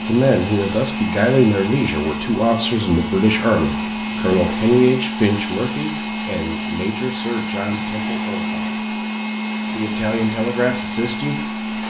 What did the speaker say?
The men who will thus be guiding their leisure were 2 officers in the British Army, Colonel Henry H. Finch Murphy and Major Sir John Temple Oliphant. The Italian telegraphs assist you?